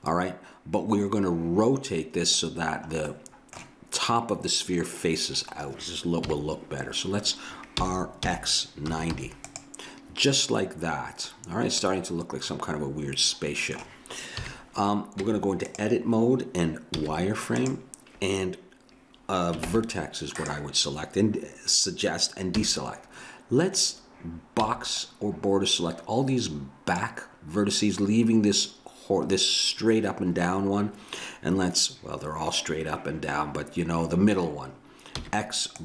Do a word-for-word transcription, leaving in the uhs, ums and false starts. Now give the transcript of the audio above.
all right? But we're going to rotate this so that the top of the sphere faces out. This look will look better. So let's R X ninety. Just like that. All right, starting to look like some kind of a weird spaceship. Um, we're going to go into edit mode and wireframe, and uh, vertex is what I would select and suggest and deselect. Let's box or border select all these back vertices, leaving this this straight up and down one, and let's, well, they're all straight up and down, but you know, the middle one, X